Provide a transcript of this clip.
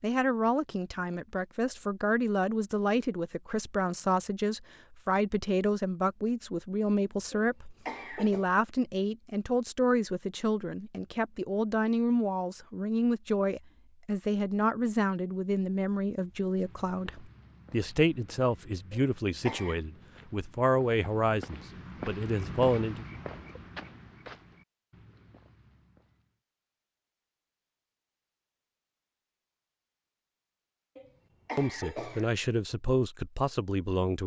They had a rollicking time at breakfast, for Guardy Lud was delighted with the crisp brown sausages, fried potatoes, and buckwheats with real maple syrup, and he laughed and ate and told stories with the children, and kept the old dining room walls ringing with joy as they had not resounded within the memory of Julia Cloud. The estate itself is beautifully situated, with faraway horizons, but it has fallen into... homesick than I should have supposed could possibly belong to